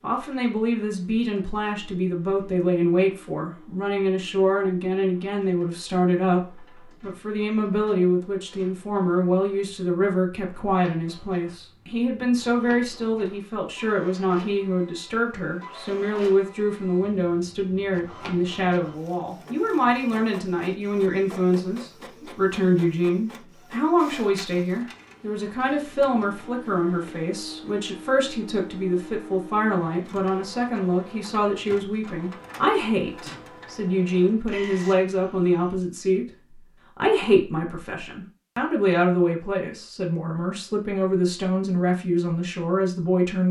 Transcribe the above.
Often they believe this beat and plash to be the boat they lay in wait for. Running it ashore, and again they would have started up, but for the immobility with which the informer, well used to the river, kept quiet in his place. He had been so very still that he felt sure it was not he who had disturbed her, so merely withdrew from the window and stood near it in the shadow of the wall. "You are mighty learned tonight, you and your influences," returned Eugene. "How long shall we stay here?" There was a kind of film or flicker on her face, which at first he took to be the fitful firelight, but on a second look he saw that she was weeping. "I hate," said Eugene, putting his legs up on the opposite seat. "I hate my profession." "Undoubtedly out of the way place," said Mortimer, slipping over the stones and refuse on the shore as the boy turned